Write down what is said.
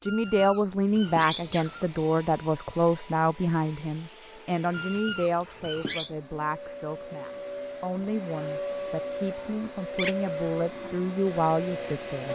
Jimmie Dale was leaning back against the door that was closed now behind him, and on Jimmie Dale's face was a black silk mask. Only one that keeps me from putting a bullet through you while you sit there.